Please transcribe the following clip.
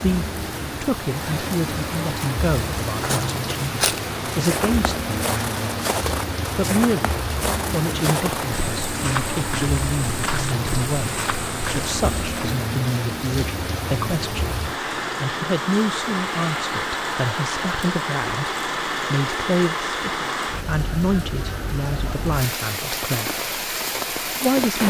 Steve took him and feared he could let him go of our cottage, was against him, but merely from its indifference and incapable of meaning of the same way, that such was not the meaning of the original, their question, and he had no sooner answered it than he spat on the ground, made clay of the spittle, and anointed Lord of the Blind Man with clay. Why was he